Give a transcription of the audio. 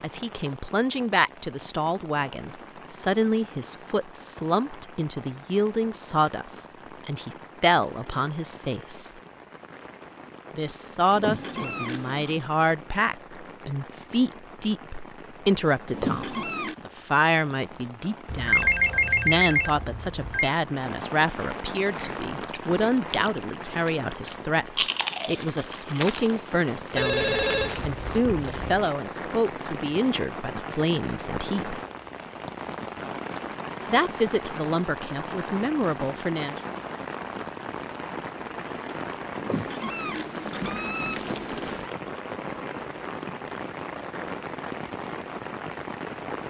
As he came plunging back to the stalled wagon, suddenly his foot slumped into the yielding sawdust, and he fell upon his face. "This sawdust is mighty hard packed and feet deep," interrupted Tom. "The fire might be deep down." Nan thought that such a bad man as Raffer appeared to be would undoubtedly carry out his threat. It was a smoking furnace down there, and soon the felloe and spokes would be injured by the flames and heat. That visit to the lumber camp was memorable for Nan.